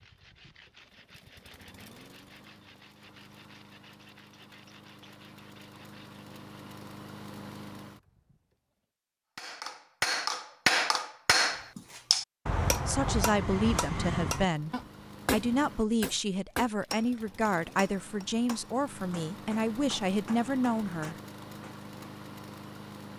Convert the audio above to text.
Such as I believe them to have been, I do not believe she had ever any regard either for James or for me, and I wish I had never known her.